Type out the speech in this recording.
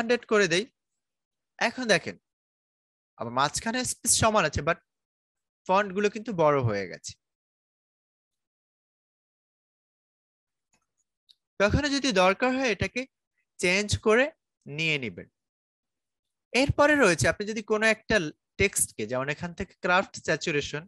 100 করে দেই। এখন দেখেন আবার মাঝখানে স্পেস সমান আছে, বাট ফন্ট গুলো কিন্তু বড় হয়ে গেছে। কখনো যদি দরকার হয় এটাকে চেঞ্জ করে নিয়ে নেবেন। এরপরে রয়েছে আপনি যদি কোনো একটা টেক্সটকে, যেমন এখান থেকে ক্রাফট স্যাচুরেশন